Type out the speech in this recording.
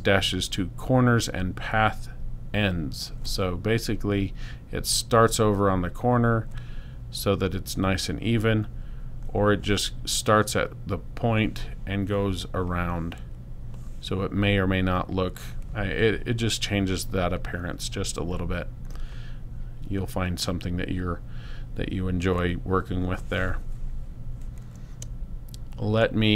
dashes to corners and path ends. So basically it starts over on the corner so that it's nice and even, or it just starts at the point and goes around. So it may or may not look, it just changes that appearance just a little bit. You'll find something that you enjoy working with there. Let me